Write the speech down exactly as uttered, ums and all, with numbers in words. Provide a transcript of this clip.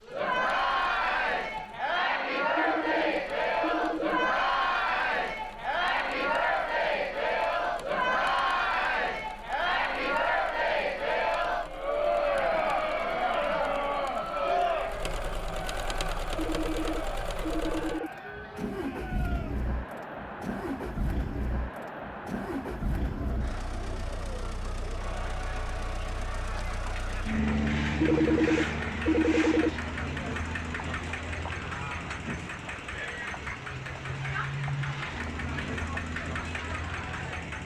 (no speech)